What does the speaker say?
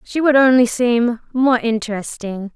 she would only seem more interesting.